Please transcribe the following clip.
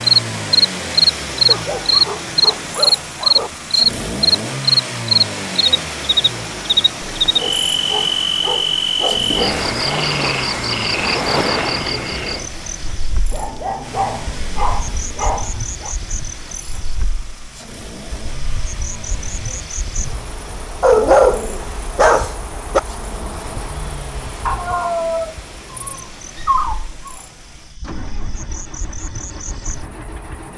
(no speech)